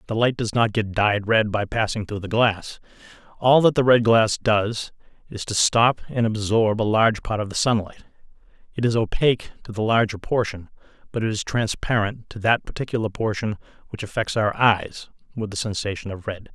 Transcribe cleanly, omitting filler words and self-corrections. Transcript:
The light does not get dyed red by passing through the glass. All that the red glass does is to stop and absorb a large part of the sunlight. It is opaque to the larger portion, but it is transparent to that particular portion which affects our eyes with the sensation of red.